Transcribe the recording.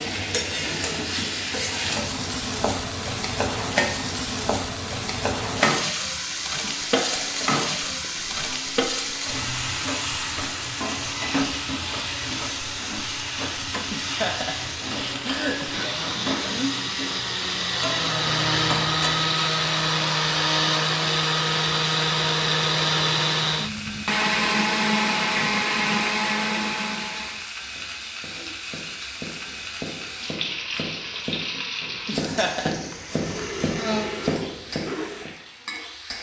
(no speech)